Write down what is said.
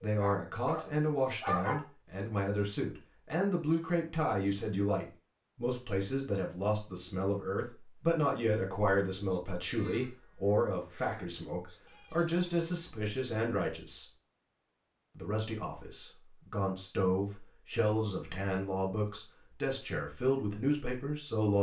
They are a cot and a washstand, and my other suit, and the blue crepe tie you said you liked. Most places that have lost the smell of earth, but not yet acquired the smell of patchouli, or of factory smoke, are just as suspicious and righteous. The rusty office, gaunt stove, shelves of tan law books, desk chair filled with newspapers so long